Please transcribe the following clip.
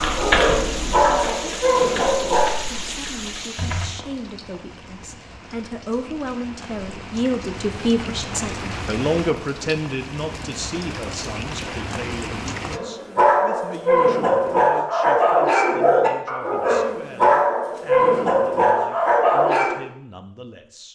Suddenly she felt ashamed of her weakness, and her overwhelming terror yielded to feverish excitement. No longer pretended not to see her son's prevailing weakness. With her usual courage, she faced the knowledge of it squarely, and, brought him nonetheless.